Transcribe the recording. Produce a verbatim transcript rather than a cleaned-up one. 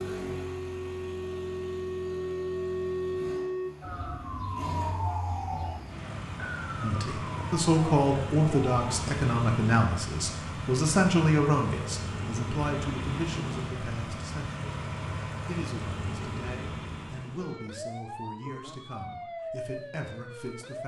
The so-called orthodox economic analysis was essentially erroneous as applied to the conditions of the past century. It is erroneous today and will be so for years to come if it ever fits the facts.